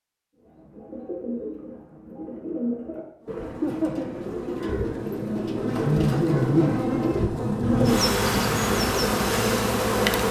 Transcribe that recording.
(no speech)